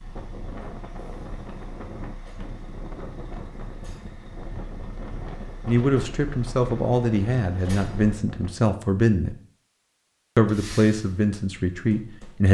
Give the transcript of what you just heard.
And he would have stripped himself of all that he had not Vincent himself forbidden it. Covered the place of Vincent's retreat, and had